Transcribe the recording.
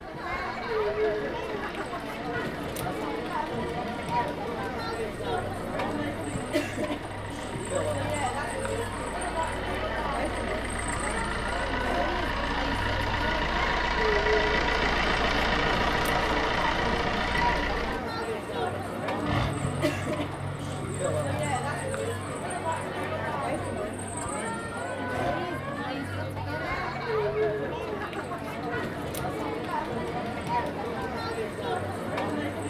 (no speech)